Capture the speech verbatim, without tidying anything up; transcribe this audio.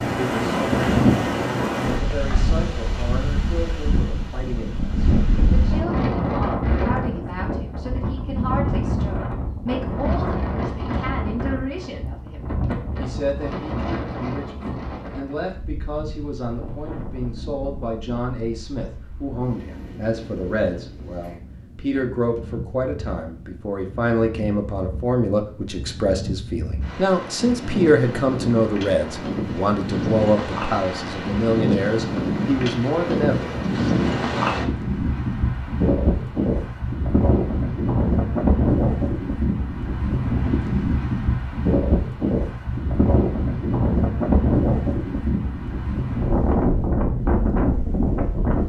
Said that he came to Richmond and left because he was on the point of being sold by John A. Smith, who owned him. As for the Reds, well, Peter groped for quite a time before he finally came upon a formula which expressed his feeling. Now, since Peter had come to know the Reds, who wanted to blow up the palaces of the millionaires, he was more than ever